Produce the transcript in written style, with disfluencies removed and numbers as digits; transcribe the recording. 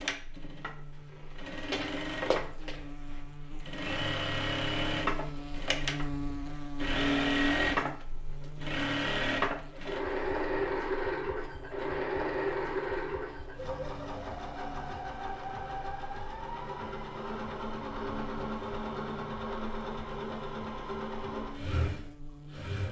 (no speech)